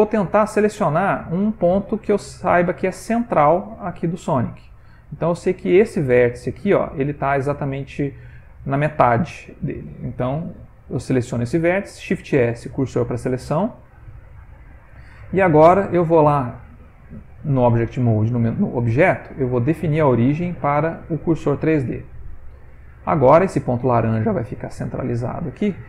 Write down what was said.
Vou tentar selecionar um ponto que eu saiba que é central aqui do Sonic. Então eu sei que esse vértice aqui, ó, ele está exatamente na metade dele. Então eu seleciono esse vértice, Shift S, cursor para seleção. E agora eu vou lá no Object Mode, no objeto, eu vou definir a origem para o cursor 3D. Agora esse ponto laranja vai ficar centralizado aqui